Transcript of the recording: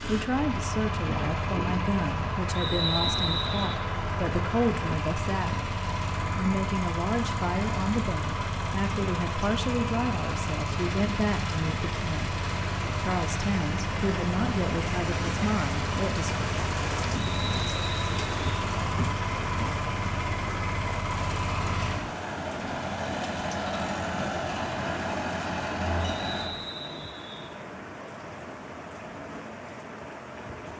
We tried to search a while for my gun, which had been lost in the fall, but the cold drove us out. And making a large fire on the bank, after we had partially dried ourselves, we went back to meet the camp. Charles Towns, who had not yet recovered his mind, witnessed.